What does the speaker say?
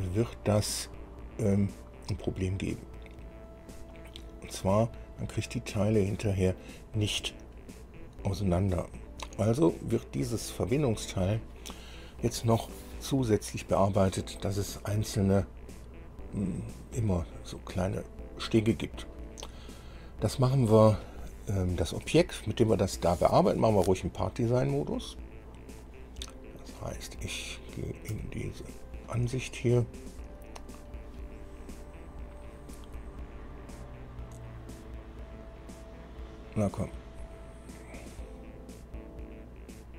wird das ein Problem geben. Und zwar, man kriegt die Teile hinterher nicht auseinander. Also wird dieses Verbindungsteil jetzt noch zusätzlich bearbeitet, dass es einzelne, immer so kleine Stege gibt. Das machen wir, das Objekt, mit dem wir das da bearbeiten, machen wir ruhig im Part-Design-Modus. Das heißt, ich gehe in diese Ansicht hier. Na komm.